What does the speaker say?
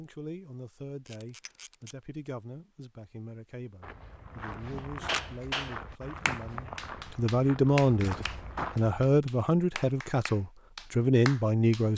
Eventually, on the third day, the Deputy Governor was back in Maracaibo, with his mules laden with plate and money to the value demanded, and a herd of 100 head of cattle driven in by Negro